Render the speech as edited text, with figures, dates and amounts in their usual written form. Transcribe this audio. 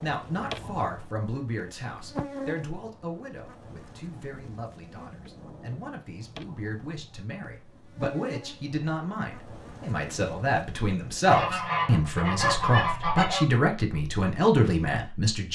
Now, not far from Bluebeard's house, there dwelt a widow with 2 very lovely daughters, and one of these Bluebeard wished to marry, but which he did not mind. They might settle that between themselves. And for Mrs. Croft. But she directed me to an elderly man, Mr.